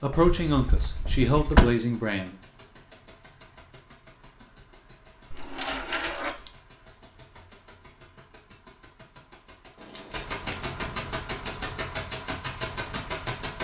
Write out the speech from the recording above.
Approaching Uncas, she held the blazing brand.